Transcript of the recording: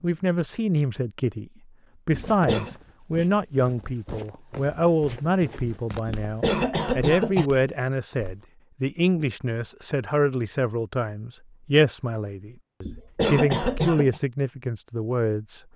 "We've never seen him," said Kitty. "Besides, we're not young people, we're old married people by now." At every word Anna said, the English nurse said hurriedly several times, "Yes, my lady," giving peculiar significance to the words.